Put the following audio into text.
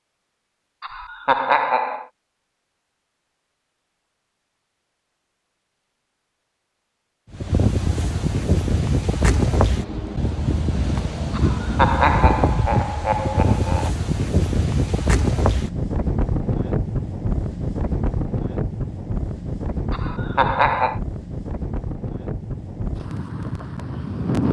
(no speech)